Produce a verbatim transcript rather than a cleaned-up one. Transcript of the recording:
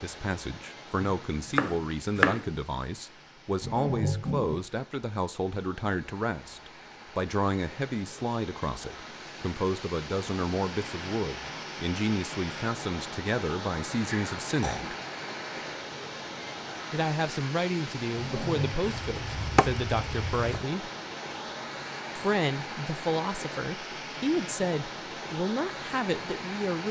This passage, for no conceivable reason that I could devise, was always closed after the household had retired to rest, by drawing a heavy slide across it, composed of a dozen or more bits of wood, ingeniously fastened together by seizings of sinning. "And I have some writing to do before the post folks," said the doctor brightly. Friend, the philosopher, he had said, will not have it that we are